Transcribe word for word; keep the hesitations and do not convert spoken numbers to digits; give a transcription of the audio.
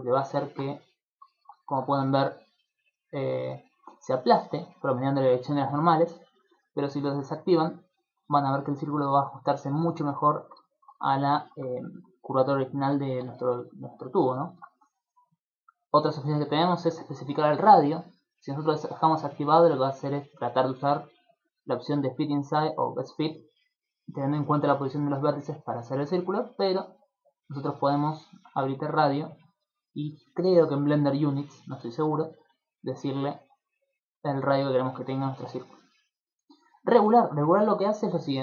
que va a hacer que, como pueden ver, eh, se aplaste promediando la dirección de las normales, pero si los desactivan van a ver que el círculo va a ajustarse mucho mejor a la eh, curvatura original de nuestro, nuestro tubo, ¿no? Otra opción que tenemos es especificar el radio. Si nosotros dejamos activado, lo que va a hacer es tratar de usar la opción de Fit Inside o Best Fit, teniendo en cuenta la posición de los vértices para hacer el círculo, pero nosotros podemos habilitar radio y creo que en Blender Units, no estoy seguro, decirle el radio que queremos que tenga nuestro círculo. Regular, regular lo que hace es lo siguiente.